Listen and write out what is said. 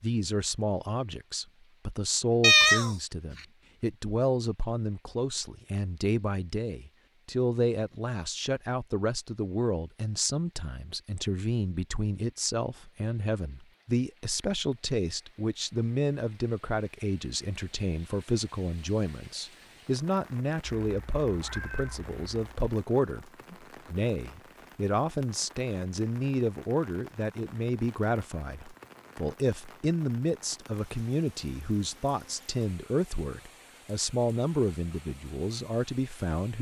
These are small objects, but the soul clings to them. It dwells upon them closely and day by day, till they at last shut out the rest of the world and sometimes intervene between itself and heaven. The especial taste which the men of democratic ages entertain for physical enjoyments is not naturally opposed to the principles of public order. Nay, it often stands in need of order that it may be gratified. For if, in the midst of a community whose thoughts tend earthward, a small number of individuals are to be found